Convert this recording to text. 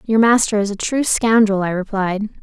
"Your master is a true scoundrel," I replied.